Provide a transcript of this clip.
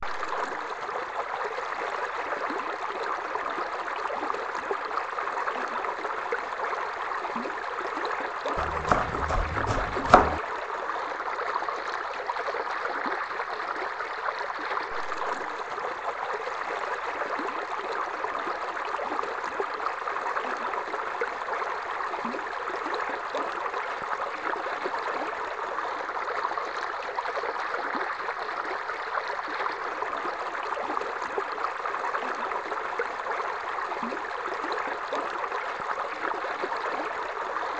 (no speech)